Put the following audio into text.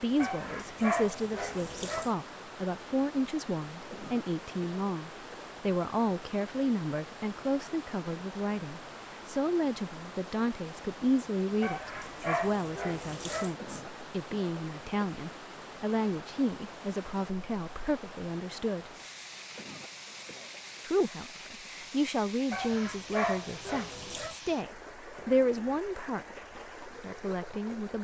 These rolls consisted of slips of cloth about 4 inches wide and 18 long. They were all carefully numbered and closely covered with writing, so legible that Dantès could easily read it, as well as make out the sense, it being in Italian, a language he, as a Provençal, perfectly understood. True, however, you shall read James's letter yourself. Stay, there is one part, recollecting with a